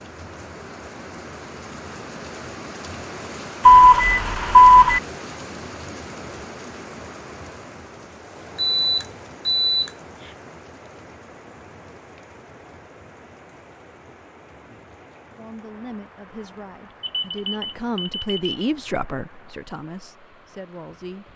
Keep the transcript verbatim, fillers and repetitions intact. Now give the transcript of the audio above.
On the limit of his ride. I did not come to play the eavesdropper, Sir Thomas, said Wolsey.